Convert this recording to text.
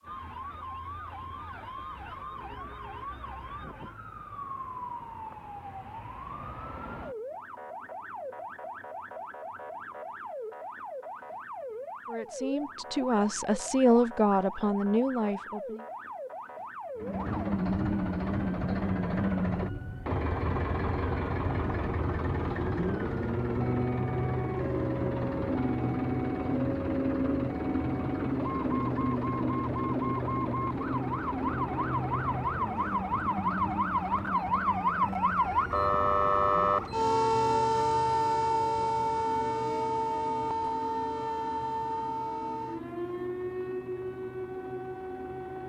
For it seemed to us a seal of God upon the new life opening.